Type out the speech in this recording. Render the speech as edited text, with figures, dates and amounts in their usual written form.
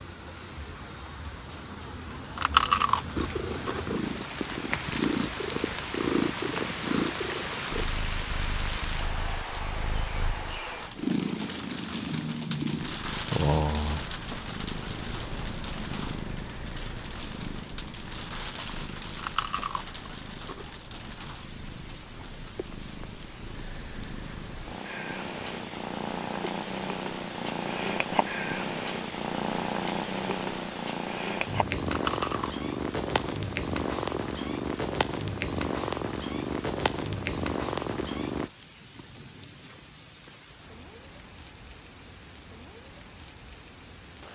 (no speech)